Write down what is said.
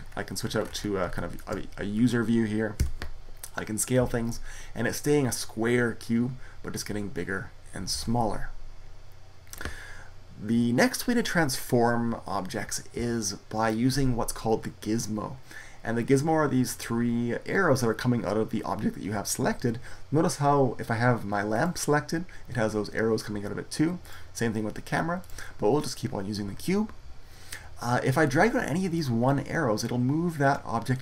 I can switch out to kind of a user view here. I can scale things, and it's staying a square cube, but it's getting bigger and smaller. The next way to transform objects is by using what's called the gizmo. And the gizmo are these three arrows that are coming out of the object that you have selected. Notice how if I have my lamp selected, it has those arrows coming out of it too. Same thing with the camera, but we'll just keep on using the cube. If I drag on any of these 1 arrows, it'll move that object